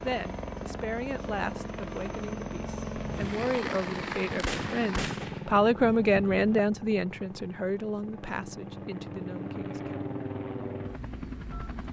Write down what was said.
Then, despairing at last of awakening the beast, and worried over the fate of her friends, Polychrome again ran down to the entrance and hurried along the passage into the Gnome King's cavern.